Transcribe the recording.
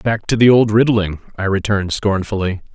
Back to the old riddling, I returned scornfully.